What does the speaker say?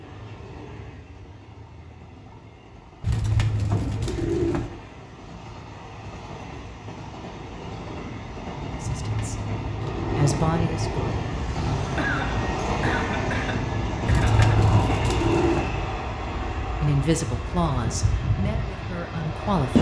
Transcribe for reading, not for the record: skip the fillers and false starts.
As body is good. In invisible claws met with her unqualified